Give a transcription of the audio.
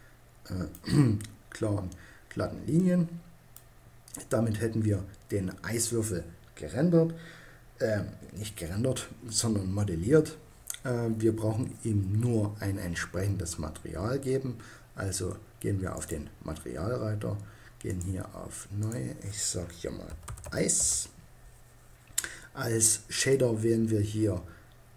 klaren, glatten Linien. Damit hätten wir den Eiswürfel gerendert, nicht gerendert, sondern modelliert. Wir brauchen ihm nur ein entsprechendes Material geben. Also gehen wir auf den Materialreiter, gehen hier auf Neu, ich sage hier mal Eis. Als Shader wählen wir hier